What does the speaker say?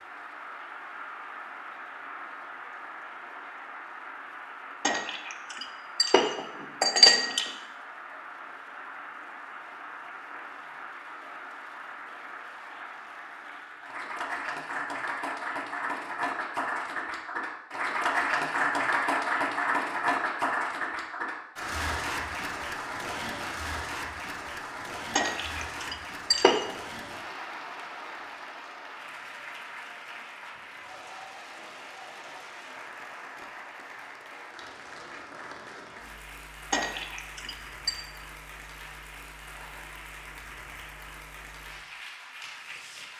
(no speech)